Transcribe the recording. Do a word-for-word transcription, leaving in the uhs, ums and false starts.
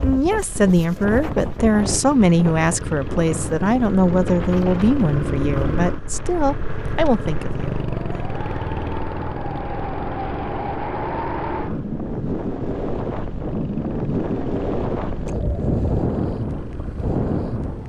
Yes, said the Emperor, but there are so many who ask for a place that I don't know whether there will be one for you, but still, I will think of you.